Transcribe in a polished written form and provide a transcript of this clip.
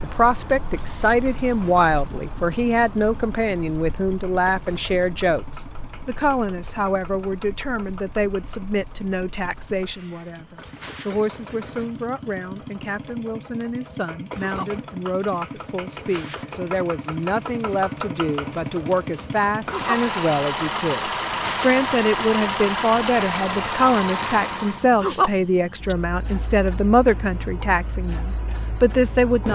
The prospect excited him wildly, for he had no companion with whom to laugh and share jokes. The colonists, however, were determined that they would submit to no taxation whatever. The horses were soon brought round, and Captain Wilson and his son mounted and rode off at full speed. So there was nothing left to do but to work as fast and as well as he could. Grant that it would have been far better had the colonists taxed themselves to pay the extra amount instead of the mother country taxing them. But this they would not